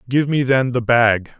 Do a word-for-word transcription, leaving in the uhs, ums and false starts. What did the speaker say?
Give me then the bag.